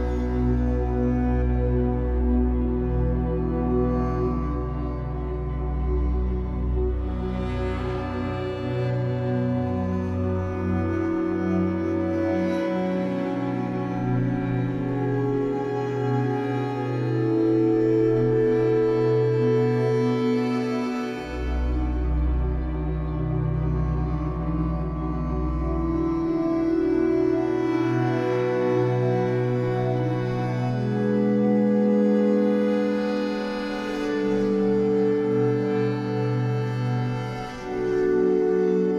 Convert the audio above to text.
(no speech)